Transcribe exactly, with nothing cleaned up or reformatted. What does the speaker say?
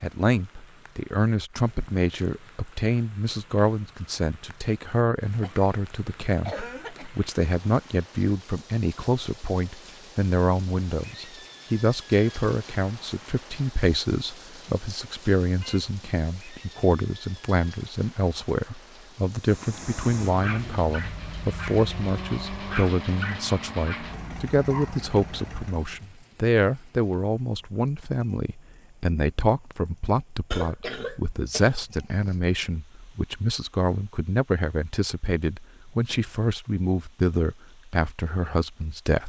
At length the earnest trumpet major obtained Missus Garland's consent to take her and her daughter to the camp, which they had not yet viewed from any closer point than their own windows. He thus gave her accounts at fifteen paces of his experiences in camp, in quarters, in Flanders, and elsewhere; of the difference between line and column, of forced marches, billeting, and such like, together with his hopes of promotion. There they were almost one family, and they talked from plot to plot with a zest and animation which Missus Garland could never have anticipated when she first removed thither after her husband's death.